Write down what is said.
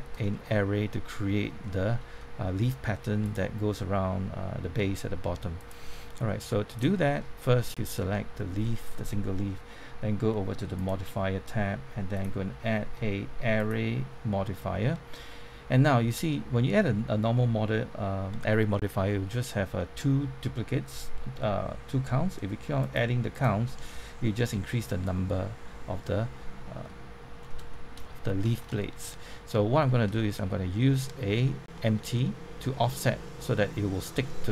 an array to create the leaf pattern that goes around the base at the bottom. Alright, so to do that, first you select the leaf, the single leaf, then go over to the modifier tab and then go and add a array modifier. And now you see when you add a normal array modifier, you just have 2 duplicates, 2 counts. If you keep on adding the counts, you just increase the number of the leaf blades. So what I'm going to do is I'm going to use a empty to offset so that it will stick to